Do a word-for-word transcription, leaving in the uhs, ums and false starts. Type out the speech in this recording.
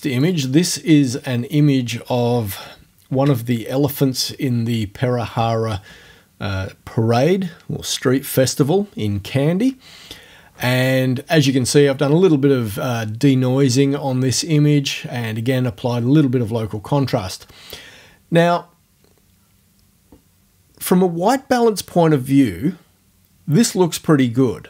The image, this is an image of one of the elephants in the Perahara uh, parade or street festival in Kandy. And as you can see, I've done a little bit of uh, denoising on this image and again applied a little bit of local contrast. Now, from a white balance point of view, this looks pretty good.